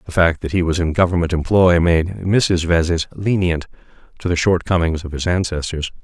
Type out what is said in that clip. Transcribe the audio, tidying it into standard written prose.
The fact that he was in government employ made Mrs. Vesey lenient to the shortcomings of his ancestors.